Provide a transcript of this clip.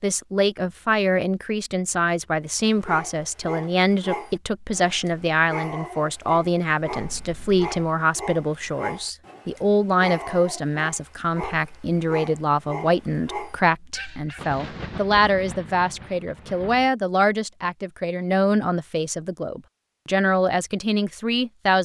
this lake of fire increased in size by the same process till in the end it took possession of the island and forced all the inhabitants to flee to more hospitable shores. The old line of coast, a mass of compact, indurated lava, whitened, cracked, and fell. The latter is the vast crater of Kilauea, the largest active crater known on the face of the globe. General as containing 3,000